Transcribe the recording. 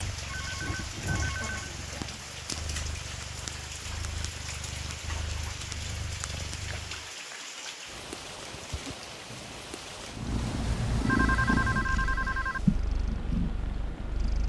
(no speech)